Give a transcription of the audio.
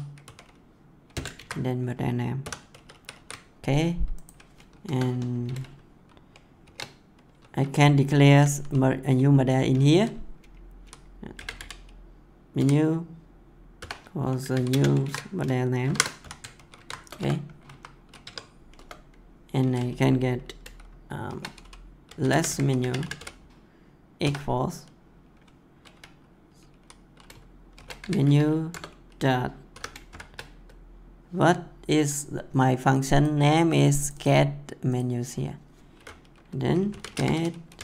then bật anh em. Okay, and I can declare a new model in here. Menu, also new model name. Okay, and I can get less menu equals menu dot what is my function name is get menus here, then get